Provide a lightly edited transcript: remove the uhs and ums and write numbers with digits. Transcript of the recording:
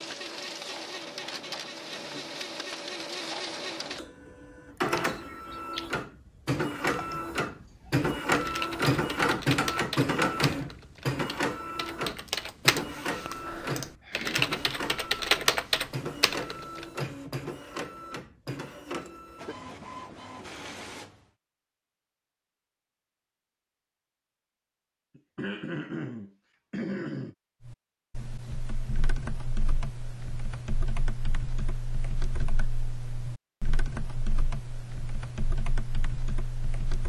(no speech)